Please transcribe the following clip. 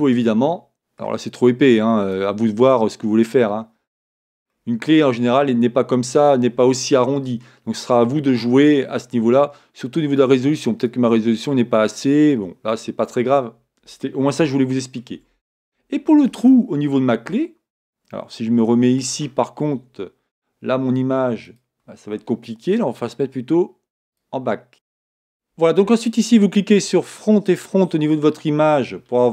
évidemment, alors là c'est trop épais, hein, à vous de voir ce que vous voulez faire. Hein. Une clé en général n'est pas comme ça, n'est pas aussi arrondie. Donc ce sera à vous de jouer à ce niveau-là, surtout au niveau de la résolution. Peut-être que ma résolution n'est pas assez, bon là c'est pas très grave. C'était au moins ça que je voulais vous expliquer. Et pour le trou au niveau de ma clé, alors si je me remets ici par contre, là mon image, ça va être compliqué, là on va se mettre plutôt en back. Voilà, donc ensuite ici vous cliquez sur front et front au niveau de votre image pour avoir